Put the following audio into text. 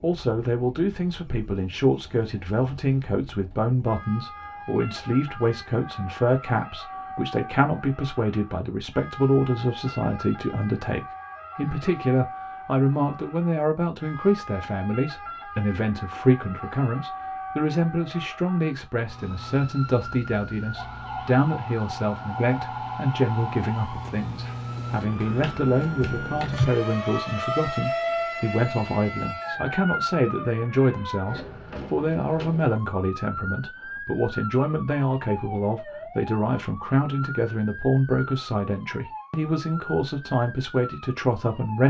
Also, they will do things for people in short-skirted velveteen coats with bone buttons, or in sleeved waistcoats and fur caps, which they cannot be persuaded by the respectable orders of society to undertake. In particular, I remark that when they are about to increase their families, an event of frequent recurrence, the resemblance is strongly expressed in a certain dusty dowdiness, down-at-heel self-neglect, and general giving up of things. Having been left alone with the cart of periwinkles and forgotten, he went off idling. I cannot say that they enjoy themselves, for they are of a melancholy temperament, but what enjoyment they are capable of, they derive from crowding together in the pawnbroker's side entry. He was in course of time persuaded to trot up and rent